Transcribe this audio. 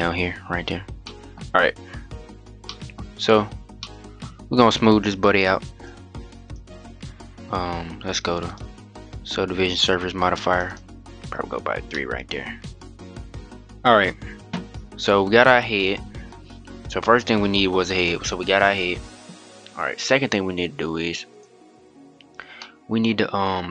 down here, right there. Alright, so we're gonna smooth this buddy out. Let's go to subdivision surface modifier. Probably go by 3 right there. Alright, so we got our head. So first thing we need was a head, so we got our head. Alright, second thing we need to do is we need to